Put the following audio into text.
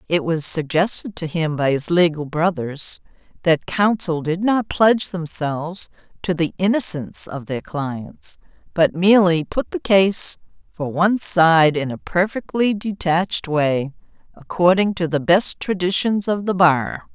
It was suggested to him by his legal brothers that counsel did not pledge themselves to the innocence of their clients, but merely put the case for one side in a perfectly detached way, according to the best traditions of the bar.